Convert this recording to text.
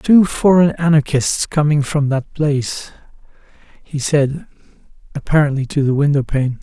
2 foreign anarchists coming from that place, he said, apparently to the window pane.